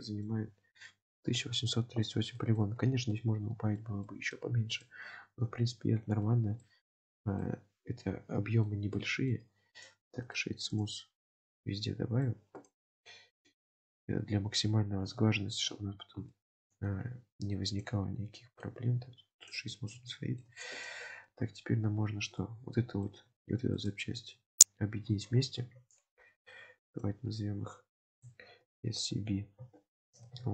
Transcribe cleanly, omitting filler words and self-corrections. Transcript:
занимает 1838 полигонов. Конечно, здесь можно убавить было бы еще поменьше, но в принципе это нормально. Это объемы небольшие. Так, Shade Smooth везде добавим для максимального сглаженности, чтобы у нас потом не возникало никаких проблем. Тут Shade Smooth стоит. Так, теперь нам можно что? Вот это вот и вот эту запчасть объединить вместе. Давайте назовем их SCB.